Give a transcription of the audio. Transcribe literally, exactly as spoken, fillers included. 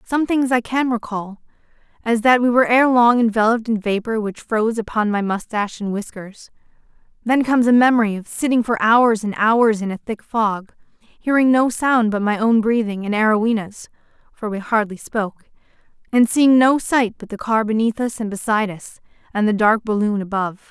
Some things I can recall, as that we were ere long enveloped in vapor which froze upon my mustache and whiskers. Then comes a memory of sitting for hours and hours in a thick fog, hearing no sound but my own breathing and Arowhena's, for we hardly spoke, and seeing no sight but the car beneath us and beside us, and the dark balloon above.